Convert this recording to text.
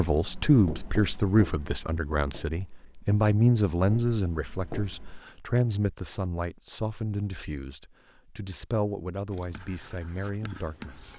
At intervals tubes pierce the roof of this underground city, and by means of lenses and reflectors transmit the sunlight, softened and diffused, to dispel what would otherwise be Cimmerian darkness.